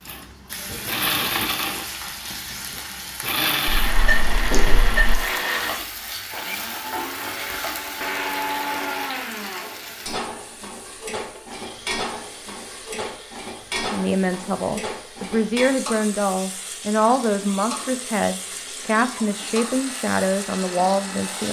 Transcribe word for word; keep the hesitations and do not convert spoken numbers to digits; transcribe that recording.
In the immense hovel, the brazier had grown dull, and all those monstrous heads cast misshapen shadows on the walls and ceiling.